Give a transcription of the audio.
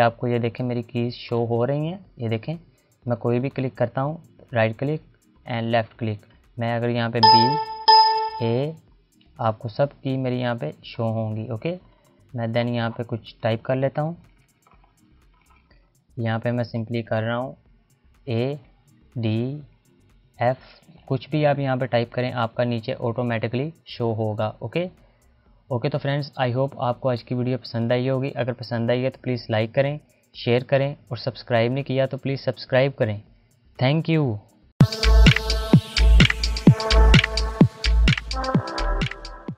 आपको ये देखें मेरी कीज़ शो हो रही हैं। ये देखें मैं कोई भी क्लिक करता हूँ, right click and left click, मैं अगर यहाँ पे B A आपको सब की मेरी यहाँ पे शो होंगी। ओके, मैं देन यहाँ पे कुछ टाइप कर लेता हूँ। यहाँ पे मैं सिंपली कर रहा हूँ A D F, कुछ भी आप यहाँ पे टाइप करें आपका नीचे ऑटोमेटिकली शो होगा। ओके तो फ्रेंड्स, आई होप आपको आज की वीडियो पसंद आई होगी। अगर पसंद आई है तो प्लीज़ लाइक करें, शेयर करें और सब्सक्राइब नहीं किया तो प्लीज़ सब्सक्राइब करें। Thank you.